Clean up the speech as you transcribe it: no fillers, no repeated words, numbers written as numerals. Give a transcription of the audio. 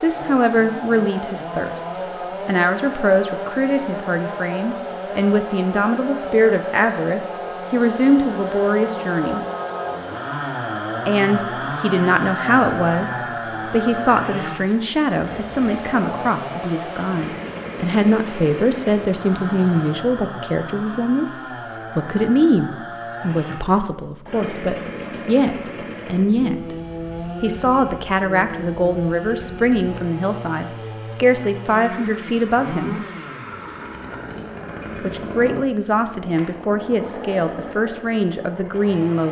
This, however, relieved his thirst. An hour's repose recruited his hardy frame, and with the indomitable spirit of avarice, he resumed his laborious journey. And he did not know how it was, but he thought that a strange shadow had suddenly come across the blue sky. And had not Faber said there seemed something unusual about the character of his illness? What could it mean? It was impossible, of course, but yet. He saw the cataract of the Golden River springing from the hillside, scarcely 500 feet above him, which greatly exhausted him before he had scaled the first range of the green and low